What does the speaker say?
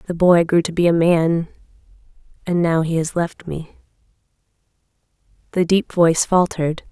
The boy grew to be a man, and now he has left me. The deep voice faltered.